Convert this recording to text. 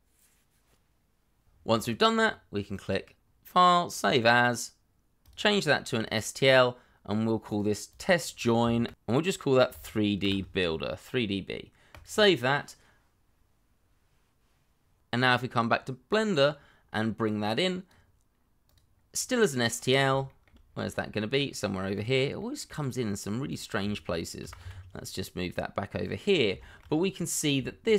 Once we've done that, we can click File, Save As, change that to an STL, and we'll call this Test Join, and we'll just call that 3D Builder, 3DB. Save that. And now if we come back to Blender and bring that in, still as an STL, where's that going to be? Somewhere over here. It always comes in some really strange places. Let's just move that back over here. But we can see that this